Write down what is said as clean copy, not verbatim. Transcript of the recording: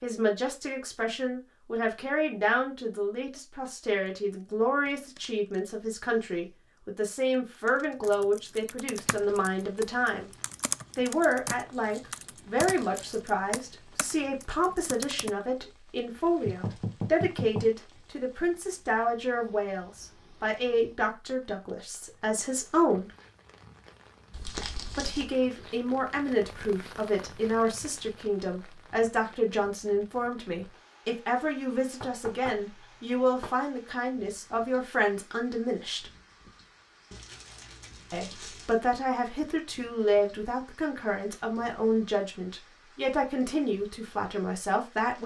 His majestic expression would have carried down to the latest posterity the glorious achievements of his country with the same fervent glow which they produced on the mind of the time. They were, at length, very much surprised to see a pompous edition of it in folio, dedicated to the Princess Dowager of Wales, by a Dr. Douglas, as his own. But he gave a more eminent proof of it in our sister kingdom, as Dr. Johnson informed me. If ever you visit us again, you will find the kindness of your friends undiminished. But that I have hitherto lived without the concurrence of my own judgment, yet I continue to flatter myself that